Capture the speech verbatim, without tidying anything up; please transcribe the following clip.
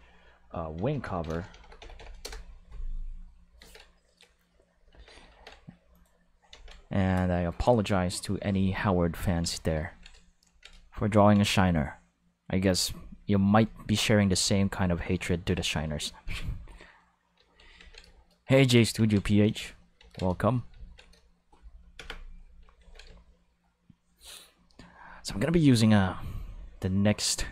uh, wing cover. And I apologize to any Howard fans there for drawing a Shiner. I guess you might be sharing the same kind of hatred to the Shiners. Hey J Studio P H, welcome. So I'm gonna be using uh, the next